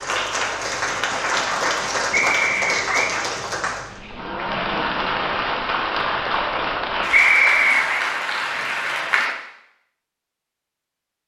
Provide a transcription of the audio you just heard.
(no speech)